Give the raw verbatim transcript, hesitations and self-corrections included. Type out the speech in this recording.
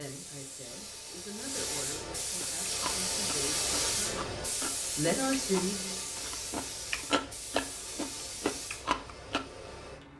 Then, I said, is another order that can actually convey. Let our city